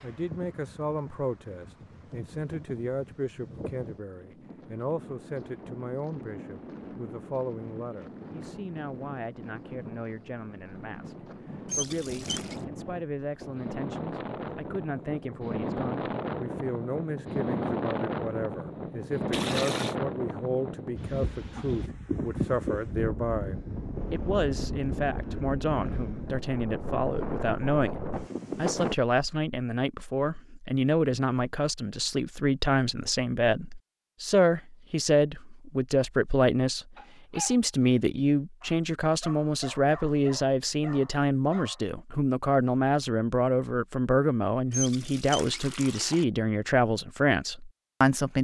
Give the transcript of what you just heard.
I did make a solemn protest and sent it to the Archbishop of Canterbury, and also sent it to my own bishop with the following letter. You see now why I did not care to know your gentleman in a mask. For really, in spite of his excellent intentions, I could not thank him for what he has done. We feel no misgivings about it whatever, as if the cause of what we hold to be Catholic truth would suffer thereby. It was, in fact, Mordaunt whom D'Artagnan had followed without knowing it. I slept here last night and the night before, and you know it is not my custom to sleep 3 times in the same bed. Sir, he said, with desperate politeness, it seems to me that you change your costume almost as rapidly as I have seen the Italian mummers do, whom the Cardinal Mazarin brought over from Bergamo, and whom he doubtless took you to see during your travels in France. On something